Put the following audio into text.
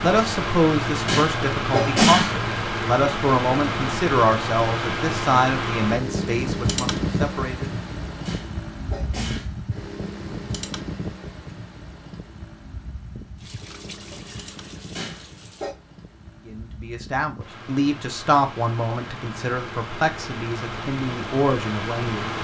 Let us suppose this first difficulty conquered. Let us for a moment consider ourselves at this side of the immense space which must be separated. To be established. Leave to stop one moment to consider the perplexities attending the origin of language.